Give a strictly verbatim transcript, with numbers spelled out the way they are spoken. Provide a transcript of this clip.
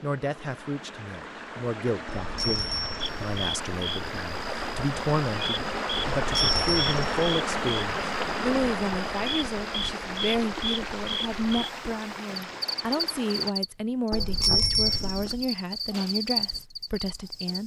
nor death hath reached him yet, nor guilt doth bring him, my master noble cat, to be tormented, but to procure him a full experience. Lily is only five years old and she's very beautiful and had nut brown hair. I don't see why it's any more ridiculous to wear flowers on your hat than on your dress, protested Anne.